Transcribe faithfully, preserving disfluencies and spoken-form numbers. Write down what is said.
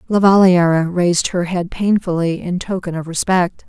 La Valliere raised her head painfully in token of respect.